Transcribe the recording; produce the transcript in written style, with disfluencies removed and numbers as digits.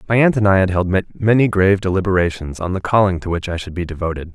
My aunt and I had held many grave deliberations on the calling to which I should be devoted.